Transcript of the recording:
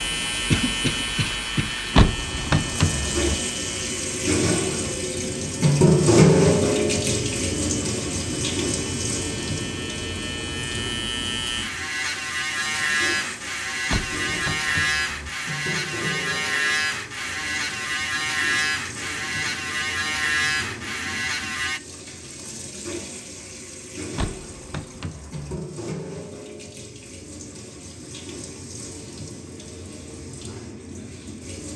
(no speech)